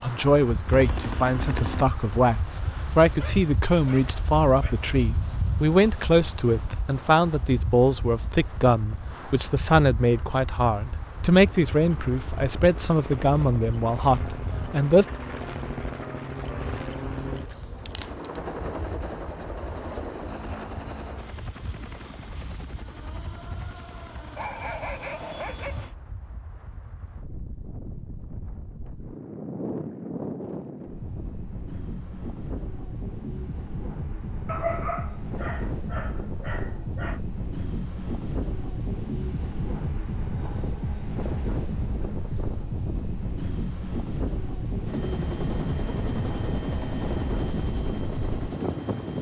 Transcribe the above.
Our joy was great to find such a stock of wax, for I could see the comb reached far up the tree. We went close to it, and found that these balls were of thick gum, which the sun had made quite hard. To make these rainproof, I spread some of the gum on them while hot, and this